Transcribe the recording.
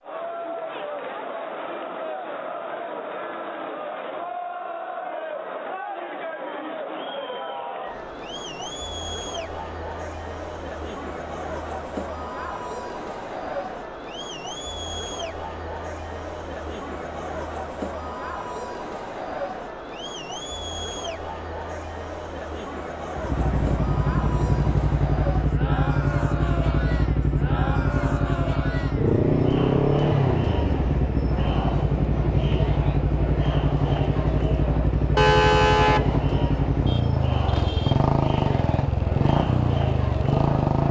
(no speech)